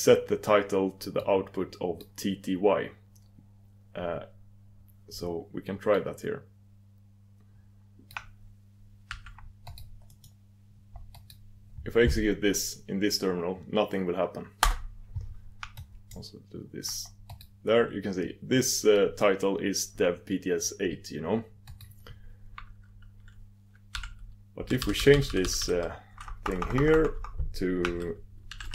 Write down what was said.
set the title to the output of TTY. So we can try that here. If I execute this in this terminal, nothing will happen. Also do this. There you can see this title is devpts8, you know. But if we change this thing here to